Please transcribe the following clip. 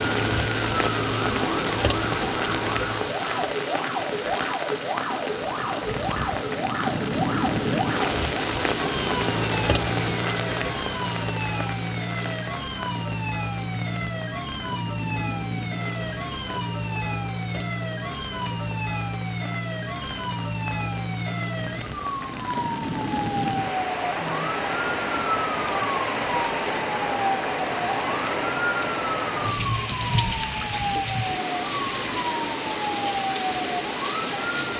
(no speech)